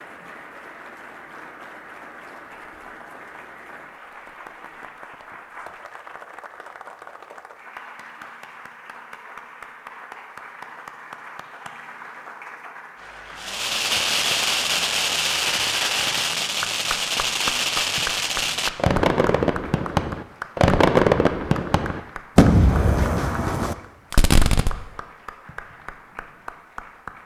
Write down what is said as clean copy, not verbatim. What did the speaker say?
(no speech)